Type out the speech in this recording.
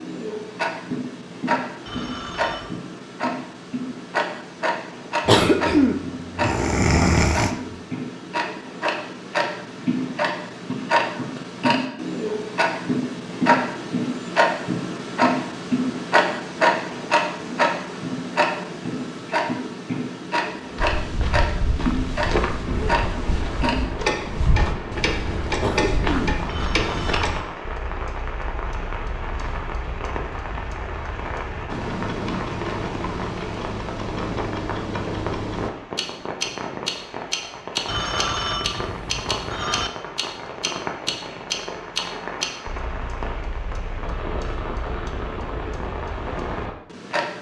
(no speech)